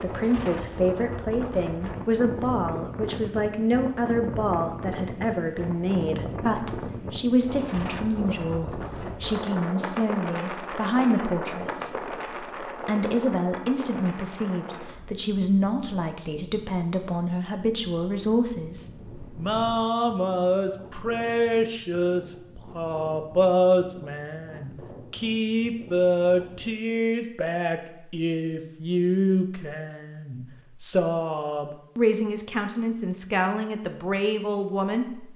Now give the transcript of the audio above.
The prince's favorite plaything was a ball which was like no other ball that had ever been made. But she was different from usual. She came in slowly, behind the portraits, and Isabel instantly perceived that she was not likely to depend upon her habitual resources. Mama's precious, Papa's man, keep the tears back if you can. Sob, raising his countenance and scowling at the brave old woman.